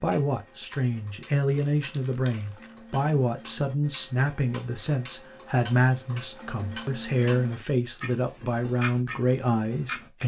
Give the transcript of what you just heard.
By what strange alienation of the brain, by what sudden snapping of the sense, had madness come? His hair and a face lit up by round gray eyes, and